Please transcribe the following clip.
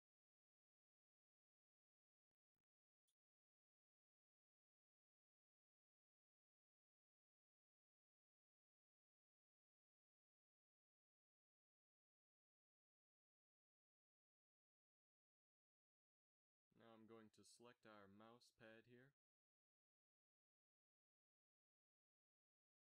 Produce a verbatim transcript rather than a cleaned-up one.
Now I'm going to select our mouse pad here.